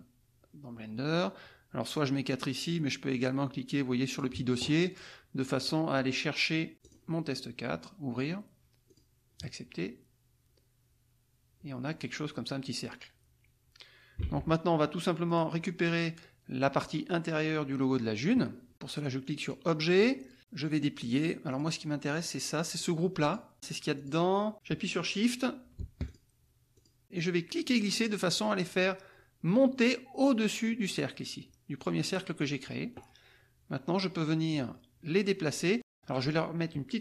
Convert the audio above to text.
dans Blender. Alors soit je mets 4 ici, mais je peux également cliquer, vous voyez, sur le petit dossier, de façon à aller chercher mon test 4, ouvrir, accepter, et on a quelque chose comme ça, un petit cercle. Donc maintenant on va tout simplement récupérer la partie intérieure du logo de la June. Pour cela je clique sur Objet, je vais déplier. Alors moi ce qui m'intéresse c'est ça, c'est ce groupe là, c'est ce qu'il y a dedans. J'appuie sur Shift, et je vais cliquer et glisser de façon à les faire monter au-dessus du cercle ici, du premier cercle que j'ai créé. Maintenant je peux venir les déplacer. Alors je vais leur mettre une petite